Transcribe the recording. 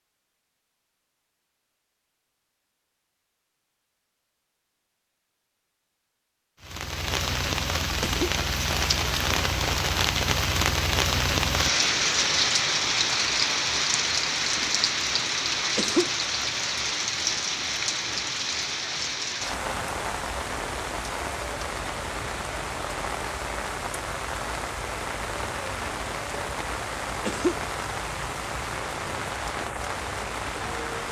(no speech)